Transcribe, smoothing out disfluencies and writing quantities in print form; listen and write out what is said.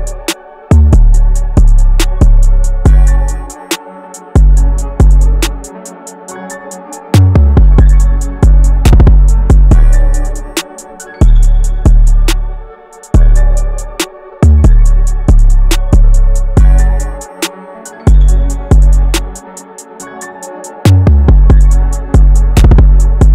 (no speech)